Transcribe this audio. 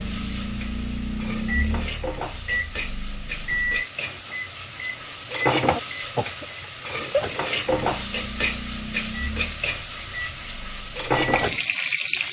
(no speech)